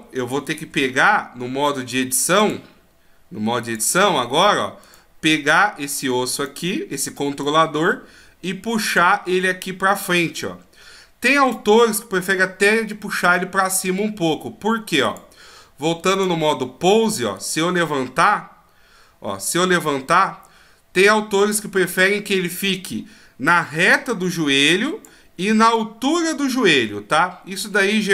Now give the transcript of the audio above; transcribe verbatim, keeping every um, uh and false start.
eu vou ter que pegar no modo de edição, no modo de edição agora, ó, pegar esse osso aqui, esse controlador, e puxar ele aqui para frente, ó. Tem autores que preferem até de puxar ele para cima um pouco. Por quê, ó? Voltando no modo pose, ó, se eu levantar, ó, se eu levantar, tem autores que preferem que ele fique na reta do joelho e na altura do joelho, tá? Isso daí